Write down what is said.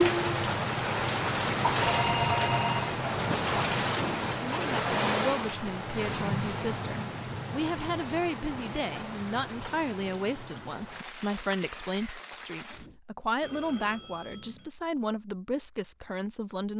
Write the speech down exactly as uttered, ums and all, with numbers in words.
Colonel Roberchman appeared to join his sister. "We have had a very busy day, not entirely a wasted one," my friend explained. Street, a quiet little backwater just beside one of the briskest currents of London